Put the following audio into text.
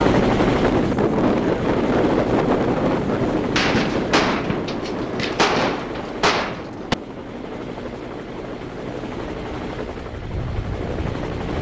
(no speech)